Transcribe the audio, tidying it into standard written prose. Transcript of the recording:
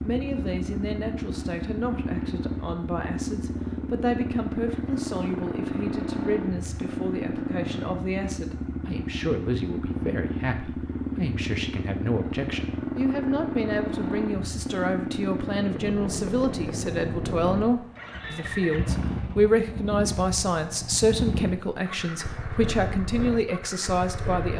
Many of these in their natural state are not acted on by acids, but they become perfectly soluble if heated to redness before the application of the acid. I am sure Lizzie will be very happy. I am sure she can have no objection. You have not been able to bring your sister over to your plan of general civility, said Edward to Eleanor. The fields. We recognise by science certain chemical actions which are continually exercised by the